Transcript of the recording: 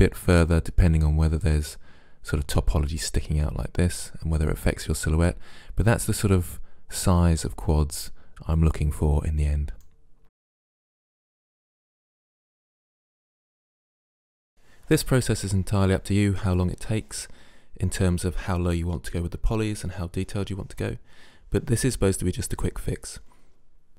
bit further depending on whether there's sort of topology sticking out like this and whether it affects your silhouette. But that's the sort of size of quads I'm looking for in the end. This process is entirely up to you, how long it takes in terms of how low you want to go with the polys and how detailed you want to go. But this is supposed to be just a quick fix.